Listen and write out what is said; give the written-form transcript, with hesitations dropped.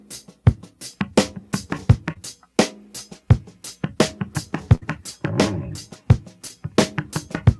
(no speech)